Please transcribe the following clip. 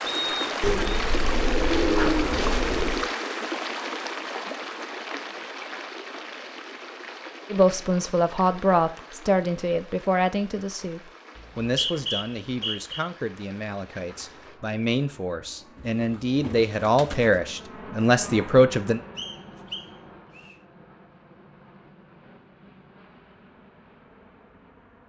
Both spoonsful of hot broth stirred into it before adding to the soup. When this was done, the Hebrews conquered the Amalekites by main force, and indeed they had all perished, unless the approach of the